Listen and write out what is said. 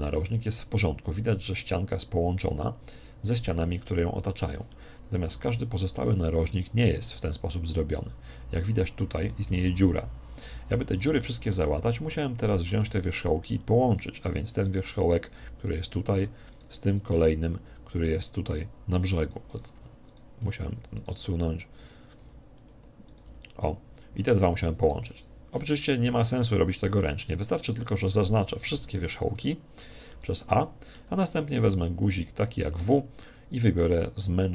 narożnik jest w porządku. Widać, że ścianka jest połączona ze ścianami, które ją otaczają. Natomiast każdy pozostały narożnik nie jest w ten sposób zrobiony. Jak widać tutaj istnieje dziura. Aby te dziury wszystkie załatać, musiałem teraz wziąć te wierzchołki i połączyć, a więc ten wierzchołek, który jest tutaj, z tym kolejnym, który jest tutaj na brzegu. Musiałem ten odsunąć. O, i te dwa musiałem połączyć. Oczywiście nie ma sensu robić tego ręcznie. Wystarczy tylko, że zaznaczę wszystkie wierzchołki przez A, a następnie wezmę guzik taki jak W i wybiorę z menu